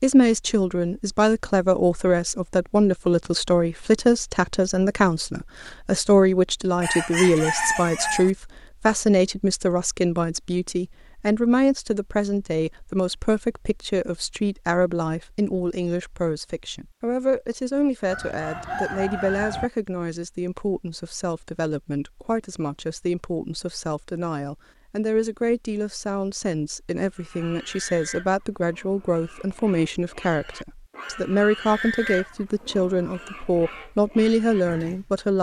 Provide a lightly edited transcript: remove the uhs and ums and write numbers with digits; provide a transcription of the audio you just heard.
Ismay's Children is by the clever authoress of that wonderful little story Flitters, Tatters and the Counsellor, a story which delighted the realists by its truth, fascinated Mr. Ruskin by its beauty, and remains to the present day the most perfect picture of street Arab life in all English prose fiction. However, it is only fair to add that Lady Bellairs recognises the importance of self-development quite as much as the importance of self-denial, and there is a great deal of sound sense in everything that she says about the gradual growth and formation of character, so that Mary Carpenter gave to the children of the poor not merely her learning, but her